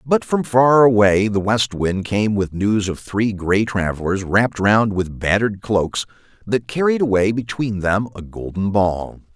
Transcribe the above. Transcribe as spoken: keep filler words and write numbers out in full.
But from far away the west wind came with news of three gray travelers wrapped round with battered cloaks that carried away between them a golden ball.